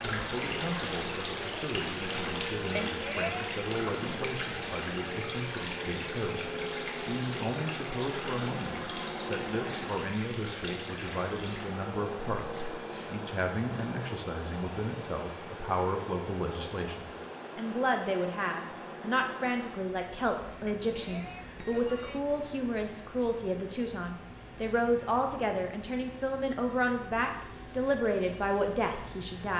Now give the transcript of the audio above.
So it Sensible is a facility that can be designated branch of federal legislation targeted assistance in state affairs. We only suppose for a moment that this or any other state were divided into a number of parts, each having and exercising within itself a power of local legislation. And blood they would have, not frantically like Celts or Egyptians, but with the cool, humorous cruelty of the Teuton. They rose all together, and turning Philemon over on his back, deliberated by what death he should die.